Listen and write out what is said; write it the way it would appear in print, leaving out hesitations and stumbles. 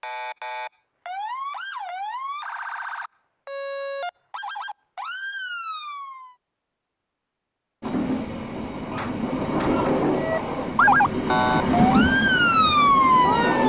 (no speech)